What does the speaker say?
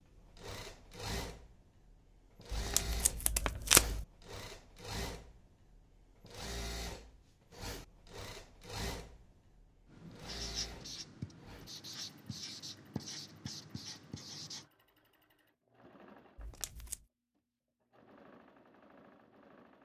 (no speech)